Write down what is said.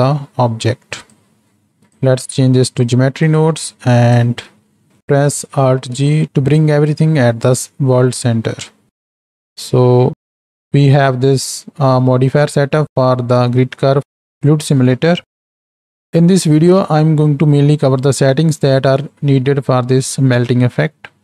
the object. Let's change this to geometry nodes and press Alt G to bring everything at the world center. So we have this modifier setup for the grid curve fluid simulator. In this video, I'm going to mainly cover the settings that are needed for this melting effect.